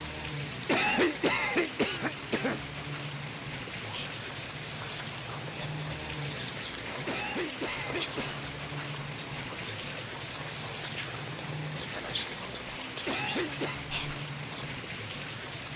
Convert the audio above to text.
(no speech)